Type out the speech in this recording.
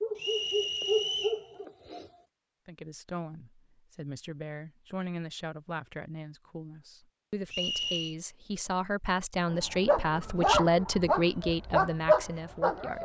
think it is stolen," said Mr. Bear, joining in the shout of laughter at Nan's coolness. Through the faint haze, he saw her pass down the straight path which led to the great gate of the Maxineff workyard.